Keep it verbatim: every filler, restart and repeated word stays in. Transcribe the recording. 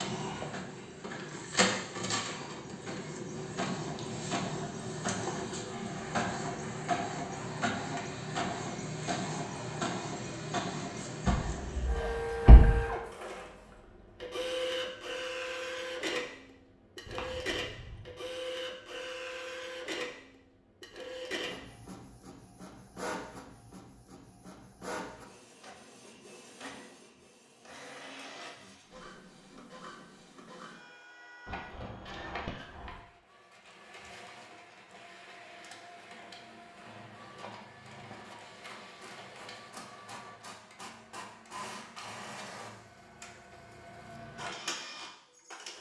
(no speech)